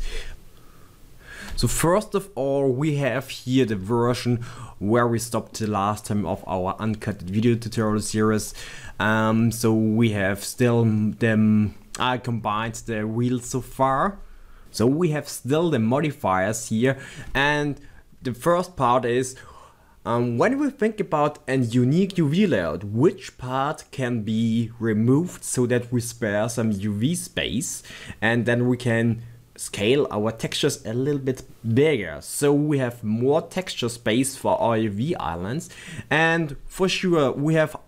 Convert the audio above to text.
So first of all, we have here the version where we stopped the last time of our uncut video tutorial series. So we have still I combined the wheels so far. So we have still the modifiers here, and the first part is when we think about a unique UV layout, which part can be removed so that we spare some UV space, and then we can scale our textures a little bit bigger, so we have more texture space for our UV islands. And for sure we have